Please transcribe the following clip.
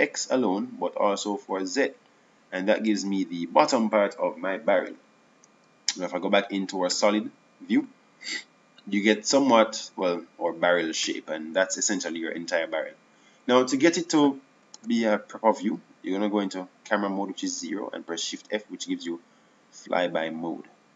X alone, but also for Z. And that gives me the bottom part of my barrel. Now if I go back into our solid view, you get somewhat, well, or barrel shape, and that's essentially your entire barrel. Now to get it to be a proper view, you're going to go into camera mode, which is 0, and press Shift F, which gives you flyby mode.